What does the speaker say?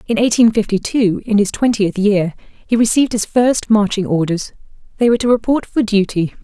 In 1852, in his 20th year, he received his first marching orders. They were to report for duty